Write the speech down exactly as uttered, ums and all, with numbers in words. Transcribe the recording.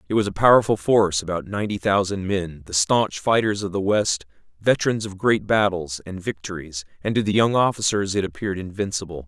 It was a powerful force, about ninety thousand men, the staunch fighters of the West, veterans of great battles and victories, and to the young officers it appeared invincible.